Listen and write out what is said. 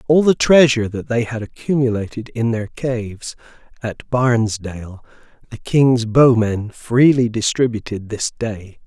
All the treasure that they had accumulated in their caves at Barnesdale, the king's bowmen freely distributed this day.